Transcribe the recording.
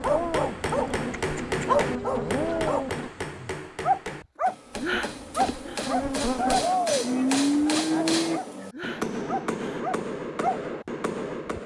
(no speech)